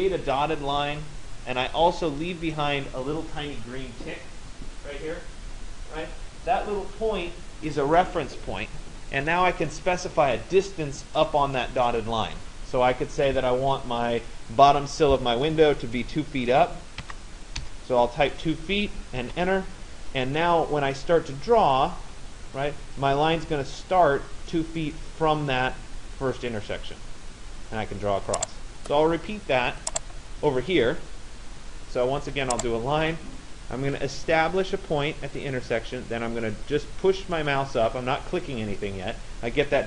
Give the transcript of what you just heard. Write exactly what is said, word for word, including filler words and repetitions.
a dotted line, and I also leave behind a little tiny green tick right here, right? That little point is a reference point, and now I can specify a distance up on that dotted line. So I could say that I want my bottom sill of my window to be two feet up. So I'll type two feet and enter, and now when I start to draw, right, my line's going to start two feet from that first intersection, and I can draw across. So I'll repeat that over here. So once again, I'll do a line. I'm going to establish a point at the intersection. Then I'm going to just push my mouse up. I'm not clicking anything yet. I get that